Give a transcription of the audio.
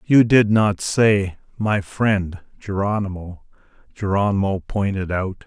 "You did not say, my friend, Geronimo," Geronimo pointed out.